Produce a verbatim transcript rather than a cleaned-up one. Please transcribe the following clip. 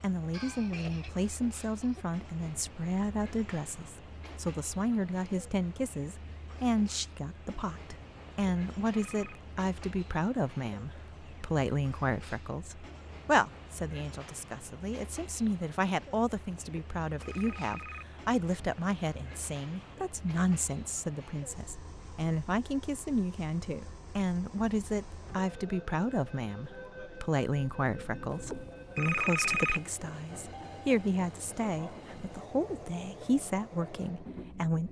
And the ladies in waiting would place themselves in front and then spread out their dresses. So the swineherd got his ten kisses, and she got the pot. "And what is it I've to be proud of, ma'am?" politely inquired Freckles. "Well," said the angel disgustedly, "it seems to me that if I had all the things to be proud of that you have, I'd lift up my head and sing." "That's nonsense," said the princess. "And if I can kiss him, you can too." "And what is it I've to be proud of, ma'am?" politely inquired Freckles. He went close to the pigsties. Here he had to stay, but the whole day he sat working, and when